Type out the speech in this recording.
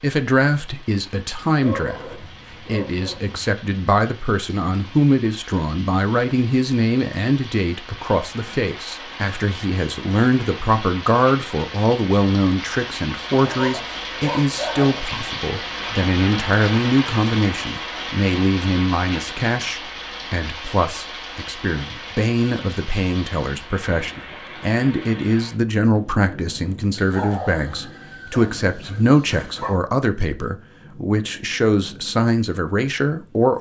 If a draft is a time draft, it is accepted by the person on whom it is drawn by writing his name and date across the face. After he has learned the proper guard for all the well-known tricks and forgeries, it is still possible that an entirely new combination may leave him minus cash and plus experience. Bane of the paying teller's profession. And it is the general practice in conservative banks to accept no checks or other paper which shows signs of erasure or